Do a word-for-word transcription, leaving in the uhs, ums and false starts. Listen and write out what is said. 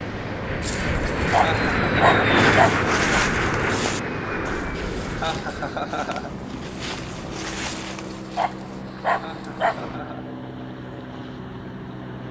(no speech)